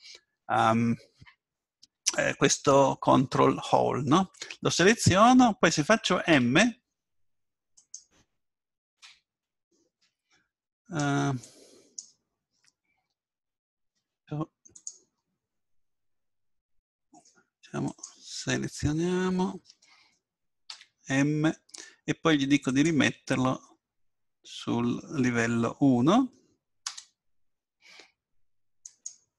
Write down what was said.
questo control hole, no? Lo seleziono, poi se faccio M, diciamo, selezioniamo M e poi gli dico di rimetterlo sul livello 1.